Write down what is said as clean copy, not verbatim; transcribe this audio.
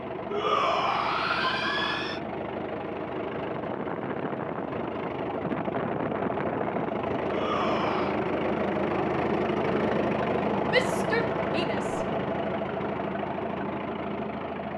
Mr. Penis!